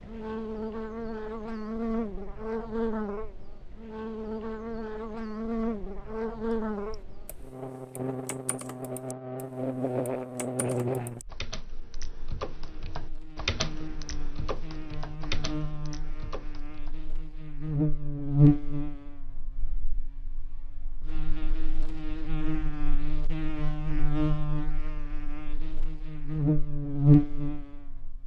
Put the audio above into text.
(no speech)